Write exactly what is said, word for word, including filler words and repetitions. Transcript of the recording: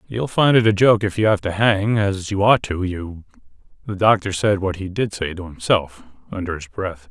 You'll find it a joke if you have to hang, as you ought to, you—" The doctor said what he did say to himself, under his breath.